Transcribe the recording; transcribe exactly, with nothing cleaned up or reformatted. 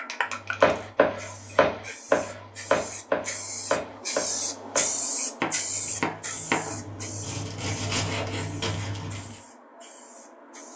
(no speech)